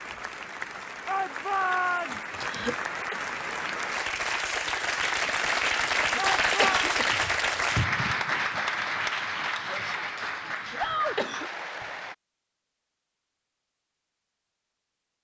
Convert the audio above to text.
(no speech)